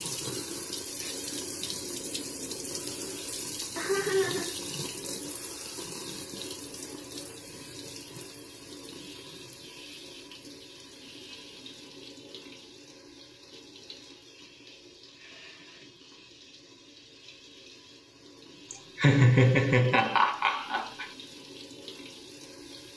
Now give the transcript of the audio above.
(no speech)